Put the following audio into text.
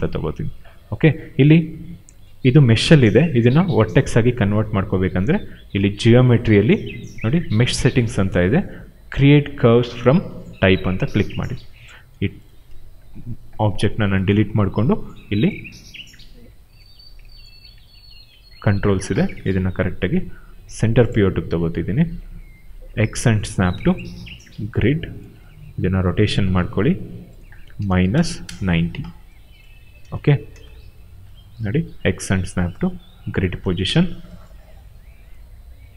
ತಗೋತೀನಿ. ಓಕೆ, ಇಲ್ಲಿ ಇದು ಮೆಷಲ್ಲಿದೆ, ಇದನ್ನು ವರ್ಟೆಕ್ಸ್ ಆಗಿ ಕನ್ವರ್ಟ್ ಮಾಡ್ಕೋಬೇಕಂದ್ರೆ ಇಲ್ಲಿ ಜಿಯೋಮೆಟ್ರಿಯಲ್ಲಿ ನೋಡಿ ಮೆಶ್ ಸೆಟ್ಟಿಂಗ್ಸ್ ಅಂತ ಇದೆ, ಕ್ರಿಯೇಟ್ ಕರ್ವ್ಸ್ ಫ್ರಮ್ ಟೈಪ್ ಅಂತ ಕ್ಲಿಕ್ ಮಾಡಿ. ಈ ಆಬ್ಜೆಕ್ಟ್ನ ನಾನು ಡಿಲೀಟ್ ಮಾಡಿಕೊಂಡು ಇಲ್ಲಿ ಕಂಟ್ರೋಲ್ಸ್ ಇದೆ, ಇದನ್ನು ಕರೆಕ್ಟಾಗಿ centre ಪಿವೋಟಿಗೆ ತಗೋತಿದ್ದೀನಿ. X and snap to grid, ಇದನ್ನು ರೊಟೇಷನ್ ಮಾಡ್ಕೊಳ್ಳಿ -90. ಓಕೆ ನೋಡಿ, X and snap to grid position